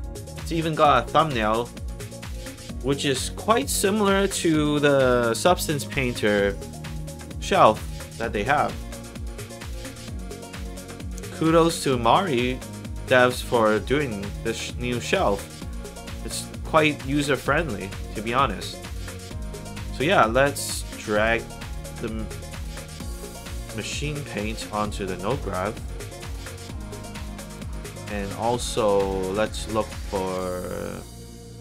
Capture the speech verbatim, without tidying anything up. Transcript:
It's even got a thumbnail, which is quite similar to the Substance Painter shelf that they have. Kudos to Mari devs for doing this new shelf. It's quite user-friendly, to be honest. So yeah, let's drag the machine paint onto the node graph. And also let's look for